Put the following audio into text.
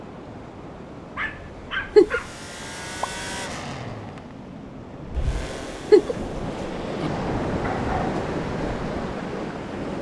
(no speech)